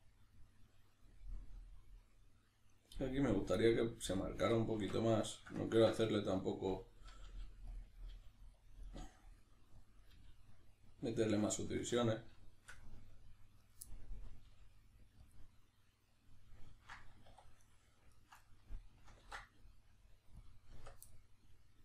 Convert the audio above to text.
Aquí me gustaría que se marcara un poquito más, no quiero hacerle tampoco... meterle más subdivisiones.